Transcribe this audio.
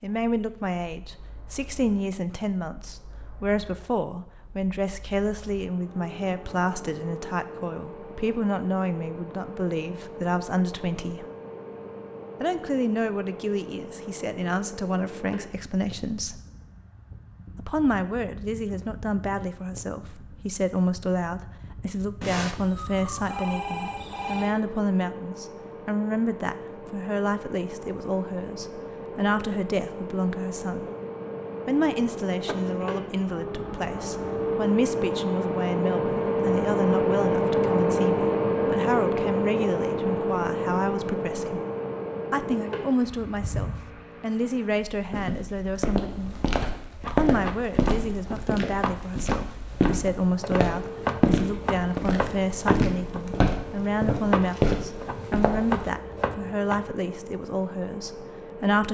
It made me look my age, 16 years and 10 months, whereas before, when dressed carelessly and with my hair plastered in a tight coil, people not knowing me would not believe that I was under 20. I don't clearly know what a ghillie is, he said in answer to one of Frank's explanations. Upon my word, Lizzie has not done badly for herself, he said almost aloud, as he looked down upon the fair sight beneath him, and round upon the mountains, and remembered that, for her life at least, it was all hers, and after her death would belong to her son. When my installation in the role of invalid took place, one Miss Beecham was away in Melbourne, and the other not well enough to come and see me, but Harold came regularly to inquire how I was progressing. I think I could almost do it myself, and Lizzie raised her hand as though there was somebody. Upon my word, Lizzie has not done badly for herself, he said almost aloud, as he looked down upon the fair sight beneath him, and round upon the mountains, and remembered that, for her life at least, it was all hers, and after